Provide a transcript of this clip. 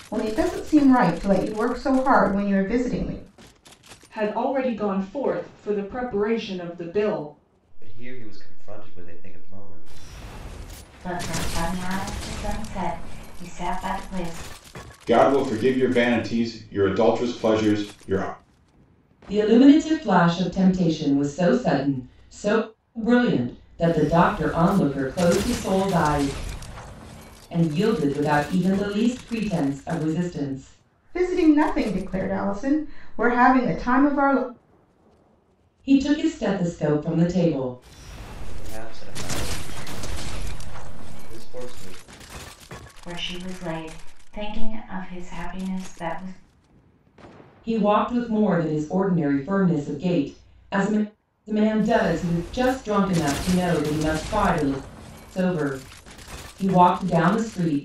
Only it doesn't seem right to let you work so hard when you are visiting me. Had already gone forth for the preparation of the bill. But here he was confronted with a thing of moment. But from sunrise to sunset, he sat by the place. God will forgive your vanities, your adulterous pleasures, your... The illuminative flash of temptation was so sudden, so brilliant, that the doctor onlooker closed his soul's eyes and yielded without even the least pretense of resistance. Visiting nothing, declared Allison. We're having the time of our life. He took his stethoscope from the table. Perhaps in a matter. This forced me. Where she was laid, thinking of his happiness that was... He walked with more than his ordinary firmness of gait, as a man does who is just drunk enough to know that he must try to look sober. He walked down the street,